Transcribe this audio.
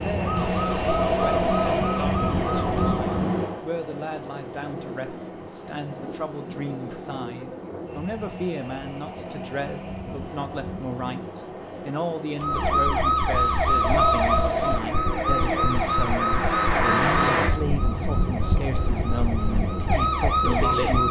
Where the lad lies down to rest, stands the troubled dream beside. Oh, never fear, man, nought's to dread, look not left nor right. In all the endless road you tread, there's nothing like desert from the sun. The land of slave and sultan scarce is known, and pity sultan